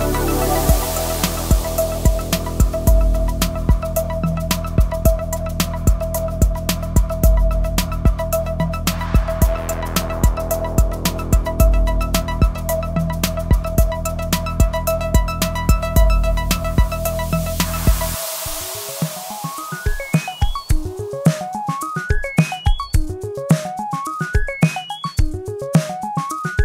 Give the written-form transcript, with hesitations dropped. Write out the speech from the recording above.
(no speech)